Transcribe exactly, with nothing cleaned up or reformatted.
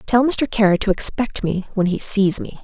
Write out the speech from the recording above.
Tell Mister Kara to expect me when he sees me.